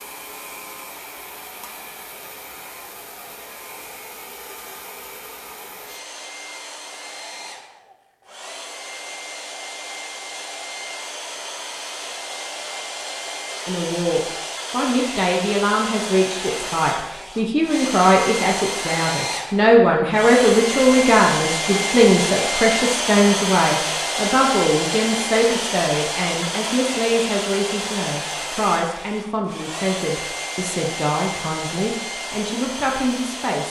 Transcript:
In a war. By midday, the alarm has reached its height. The hue and cry is at its loudest. No one, however rich or regardless, would fling such precious stones away. Above all, gems so bestowed, and, as Miss Lees has reason to know, prized and fondly treasured, said Guy kindly, and she looked up in his face